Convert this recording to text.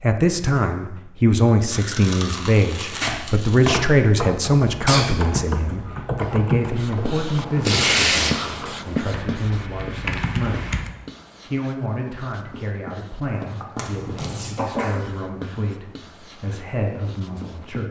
At this time, he was only 16 years of age, but the rich traders had so much confidence in him that they gave him important business positions and trusted him with large sums of money. He only wanted time to carry out a plan he had made to destroy the Roman fleet as head of the Muslim Church.